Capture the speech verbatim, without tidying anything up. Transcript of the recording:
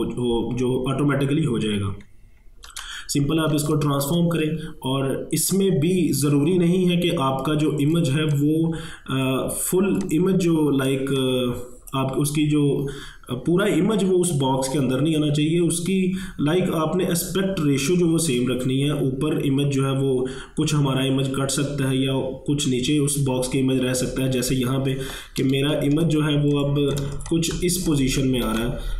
जो ऑटोमेटिकली हो जाएगा। सिंपल आप इसको ट्रांसफॉर्म करें, और इसमें भी ज़रूरी नहीं है कि आपका जो इमेज है वो आ, फुल इमेज जो लाइक आप उसकी जो पूरा इमेज वो उस बॉक्स के अंदर नहीं आना चाहिए, उसकी लाइक आपने एस्पेक्ट रेशो जो वो सेम रखनी है। ऊपर इमेज जो है वो कुछ हमारा इमेज कट सकता है या कुछ नीचे उस बॉक्स के इमेज रह सकता है, जैसे यहाँ पे कि मेरा इमेज जो है वो अब कुछ इस पोजीशन में आ रहा है,